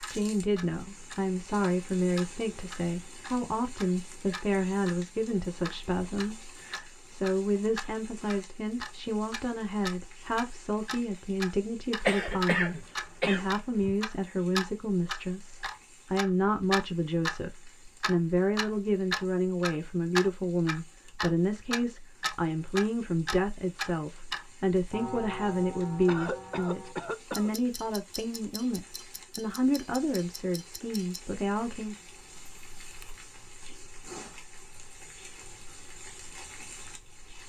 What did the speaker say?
Jane did know. I am sorry for Mary's sake to say how often the fair hand was given to such spasms. So with this emphasized hint, she walked on ahead, half sulky at the indignity put upon her, and half amused at her whimsical mistress. I am not much of a Joseph, and am very little given to running away from a beautiful woman, but in this case, I am fleeing from death itself, and to think what a heaven it would be in it. And then he thought of feigning illness, and 100 other absurd schemes, but they all came.